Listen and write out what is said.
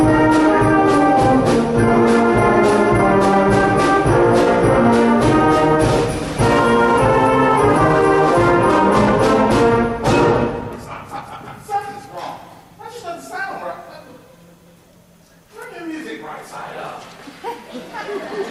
(no speech)